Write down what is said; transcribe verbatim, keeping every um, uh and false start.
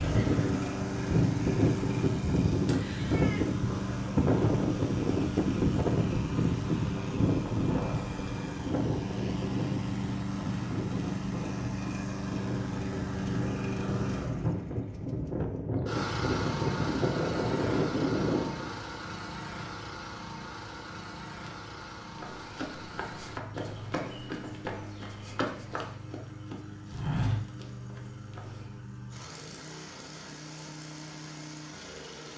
(no speech)